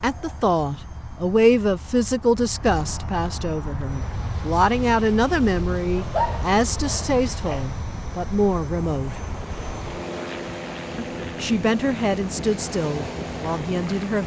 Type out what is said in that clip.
At the thought, a wave of physical disgust passed over her, blotting out another memory as distasteful but more remote. She bent her head and stood still while he undid her